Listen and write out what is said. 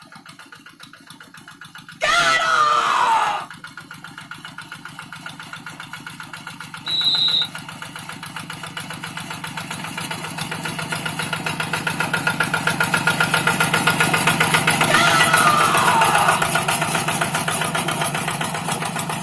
(no speech)